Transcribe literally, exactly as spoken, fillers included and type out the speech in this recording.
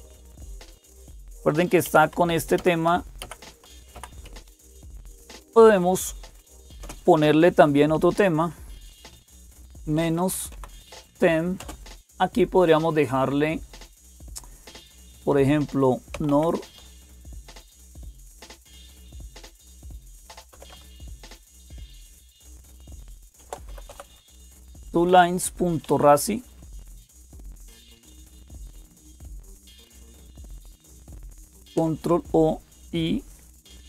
Recuerden que está con este tema. Podemos ponerle también otro tema. Menos temp. Aquí podríamos dejarle, por ejemplo, nor. Tolines.raci. Control O y